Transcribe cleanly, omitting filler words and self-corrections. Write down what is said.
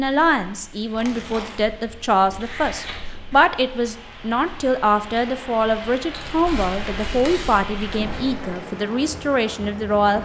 alliance even before the death of Charles I. But it was not till after the fall of Richard Cromwell that the whole party became eager for the restoration of the royal